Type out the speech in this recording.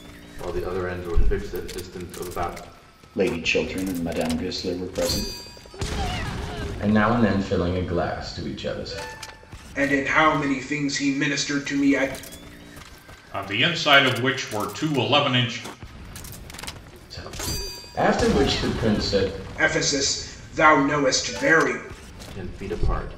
while the other ends were fixed at a distance of about. Lady Chiltern and Madame Goesler were present. And now and then filling a glass to each other's. And in how many things he ministered to me at... On the inside of which were 2 11-inch... After which the prince said, Ephesus, thou knowest very... 10 feet apart.